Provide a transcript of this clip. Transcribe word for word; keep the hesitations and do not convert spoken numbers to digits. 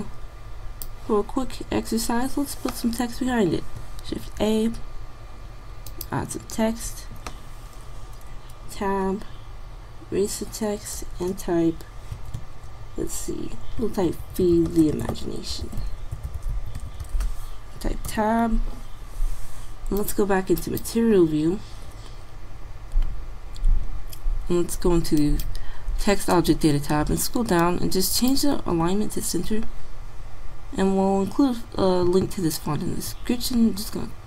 For a quick exercise, let's put some text behind it. Shift A, add some text, tab, erase the text, and type, let's see, we'll type feed the imagination. Type tab, and let's go back into material view, and let's go into text object data tab and scroll down and just change the alignment to center, and we'll include a link to this font in the description. I'm just gonna